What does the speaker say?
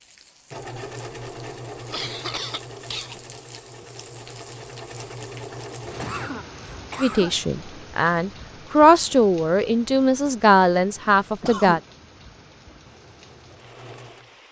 Invitation and crossed over into Mrs. Garland's half of the garden.